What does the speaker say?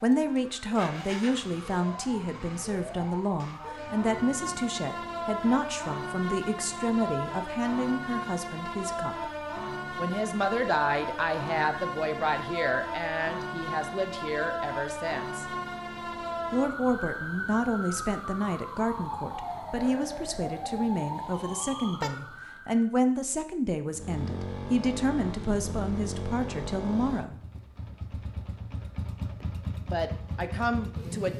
When they reached home, they usually found tea had been served on the lawn, and that Mrs. Touchett had not shrunk from the extremity of handing her husband his cup. When his mother died, I had the boy brought here, and he has lived here ever since. Lord Warburton not only spent the night at Gardencourt, but he was persuaded to remain over the second day, and when the second day was ended, he determined to postpone his departure till the morrow. But I come to a